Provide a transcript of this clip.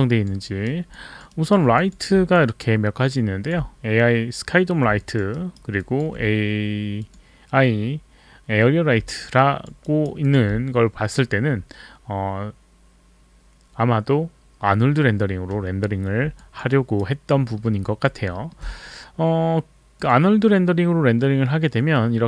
되어 있는지. 우선 라이트가 이렇게 몇 가지 있는데요. AI 스카이돔 라이트, 그리고 AI 에어리어 라이트라고 있는 걸 봤을 때는 아마도 아놀드 렌더링으로 렌더링을 하려고 했던 부분인 것 같아요. 아놀드 렌더링으로 렌더링을 하게 되면 이렇게